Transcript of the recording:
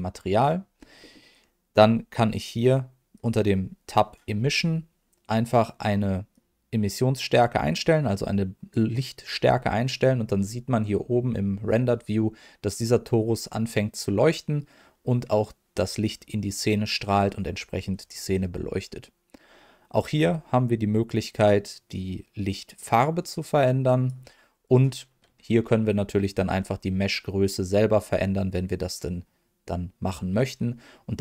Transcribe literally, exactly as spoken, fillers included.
Material. Dann kann ich hier unter dem Tab Emission einfach eine Emissionsstärke einstellen, also eine Lichtstärke einstellen, und dann sieht man hier oben im Rendered View, dass dieser Torus anfängt zu leuchten und auch das Licht in die Szene strahlt und entsprechend die Szene beleuchtet. Auch hier haben wir die Möglichkeit, die Lichtfarbe zu verändern, und hier können wir natürlich dann einfach die Meshgröße selber verändern, wenn wir das denn dann machen möchten. Und